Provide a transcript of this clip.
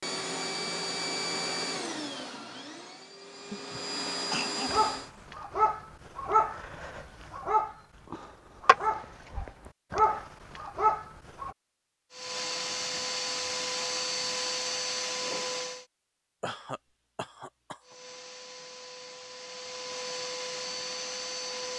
(no speech)